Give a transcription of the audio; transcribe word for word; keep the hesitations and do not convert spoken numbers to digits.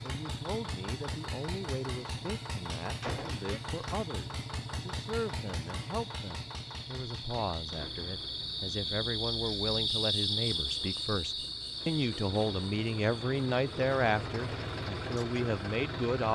Well, you told me that the only way to escape from that was to live for others, to serve them and help them. There was a pause after it, as if everyone were willing to let his neighbor speak first. Continue to hold a meeting every night thereafter until we have made good our